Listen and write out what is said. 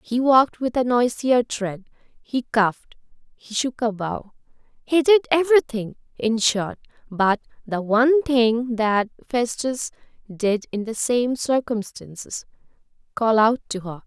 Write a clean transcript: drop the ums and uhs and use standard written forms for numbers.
He walked with a noisier tread. He coughed. He shook a bow. He did everything, in short, but the one thing that Festus did in the same circumstances: call out to her.